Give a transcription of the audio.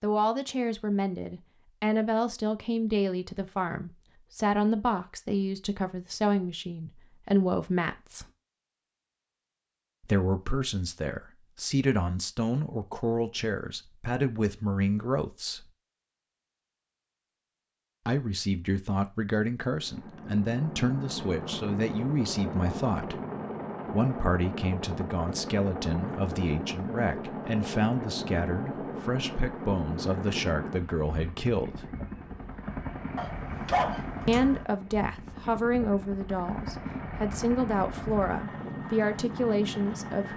Though all the chairs were mended, Annabel still came daily to the farm, sat on the box they used to cover the sewing machine, and wove mats. There were persons there, seated on stone or coral chairs padded with marine growths. I received your thought regarding Carson, and then turned the switch so that you received my thought. One party came to the gaunt skeleton of the ancient wreck, and found the scattered, fresh-picked bones of the shark the girl had killed. The hand of death, hovering over the dolls, had singled out Flora, the articulations of